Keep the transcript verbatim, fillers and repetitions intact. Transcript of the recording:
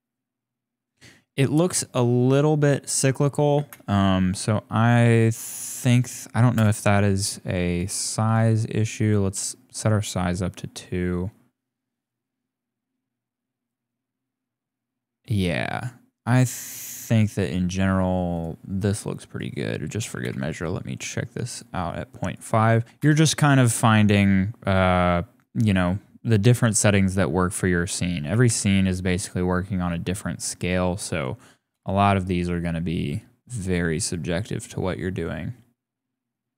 It looks a little bit cyclical, um, so I think, I don't know if that is a size issue. Let's set our size up to two. Yeah, I think that in general, this looks pretty good. Just for good measure, let me check this out at zero point five. You're just kind of finding, uh, you know, the different settings that work for your scene. Every scene is basically working on a different scale, so a lot of these are going to be very subjective to what you're doing.